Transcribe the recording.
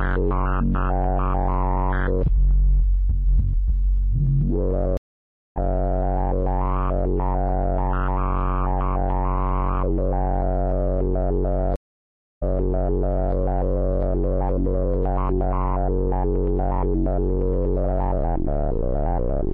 (no speech)